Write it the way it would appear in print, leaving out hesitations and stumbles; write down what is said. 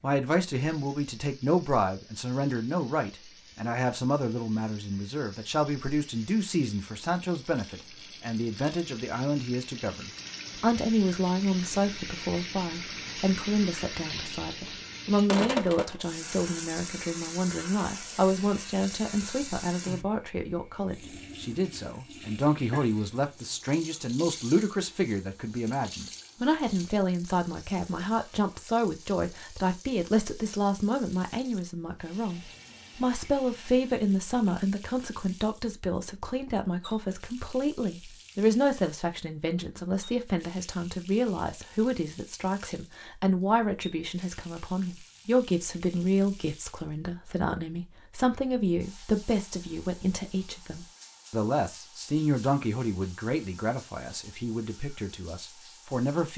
My advice to him will be to take no bribe and surrender no right, and I have some other little matters in reserve that shall be produced in due season for Sancho's benefit and the advantage of the island he is to govern." Aunt Emmy was lying on the sofa before a fire, and Clorinda sat down beside her. Among the many billets which I have filled in America during my wandering life, I was once janitor and sweeper out of the laboratory at York College. She did so, and Don Quixote was left the strangest and most ludicrous figure that could be imagined. When I had him fairly inside my cab, my heart jumped so with joy that I feared lest at this last moment my aneurysm might go wrong. My spell of fever in the summer and the consequent doctor's bills have cleaned out my coffers completely. There is no satisfaction in vengeance unless the offender has time to realise who it is that strikes him and why retribution has come upon him. "Your gifts have been real gifts, Clorinda," said Aunt Emmy. "Something of you, the best of you, went into each of them." The less, Señor Don Quixote would greatly gratify us if he would depict her to us, for never